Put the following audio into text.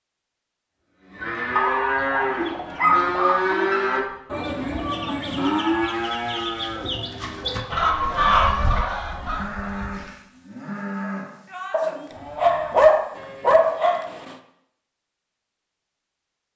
(no speech)